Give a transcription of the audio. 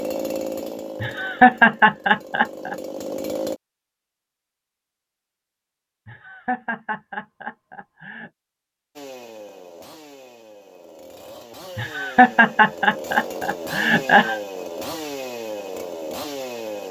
(no speech)